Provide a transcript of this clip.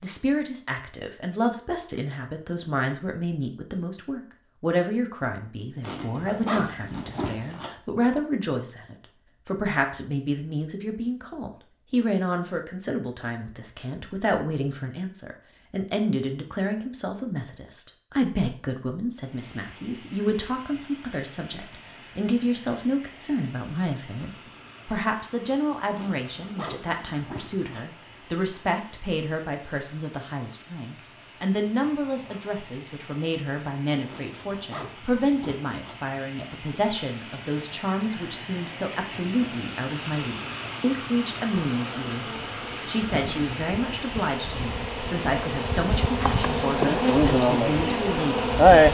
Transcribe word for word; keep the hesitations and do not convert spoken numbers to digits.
The spirit is active and loves best to inhabit those minds where it may meet with the most work. Whatever your crime be, therefore, I would not have you despair, but rather rejoice at it, for perhaps it may be the means of your being called." He ran on for a considerable time with this cant, without waiting for an answer, and ended in declaring himself a Methodist. "I beg, good woman," said Miss Matthews, "you would talk on some other subject, and give yourself no concern about my affairs." Perhaps the general admiration which at that time pursued her, the respect paid her by persons of the highest rank, and the numberless addresses which were made her by men of great fortune, prevented my aspiring at the possession of those charms which seemed so absolutely out of my league. Things reached Amelia's ears. She said she was very much obliged to me, since I could have so much compassion for her as to be willing to relate it.